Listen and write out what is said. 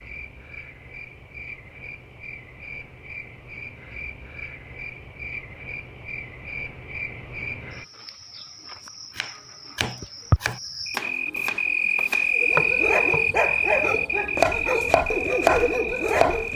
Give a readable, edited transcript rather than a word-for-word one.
(no speech)